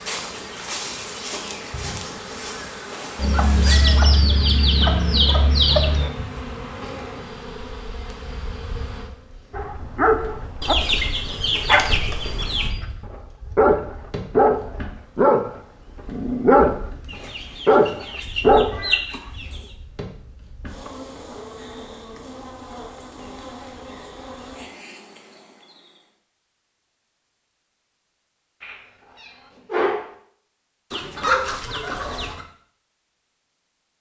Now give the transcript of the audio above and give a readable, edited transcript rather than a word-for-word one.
(no speech)